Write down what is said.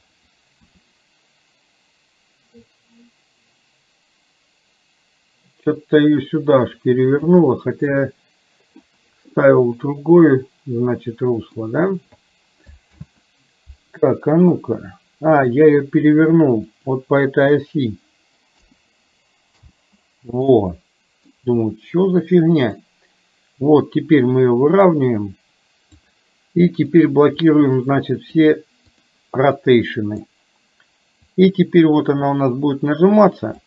Что-то ее сюда аж перевернуло, хотя я ставил другое, значит, русло, да? Так, а ну-ка. А, я ее перевернул вот по этой оси. Вот. Думаю, что за фигня? Вот, теперь мы ее выравниваем. И теперь блокируем, значит, все ротейшены. И теперь вот она у нас будет нажиматься.